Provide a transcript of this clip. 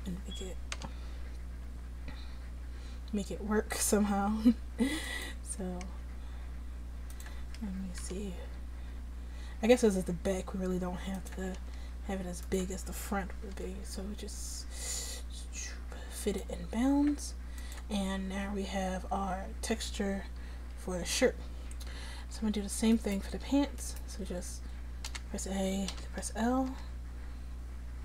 and make it work somehow. So let me see. I guess this is the back. We really don't have to have it as big as the front would be. So we just fit it in bounds. And now we have our texture for the shirt. So I'm going to do the same thing for the pants. So just press A, press L,